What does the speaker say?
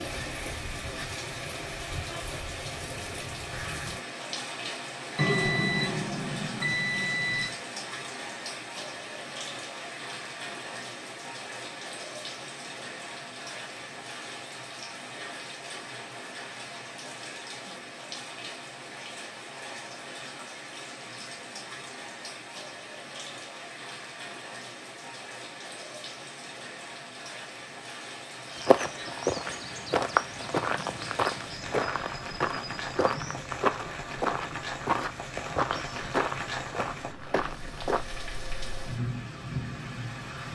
(no speech)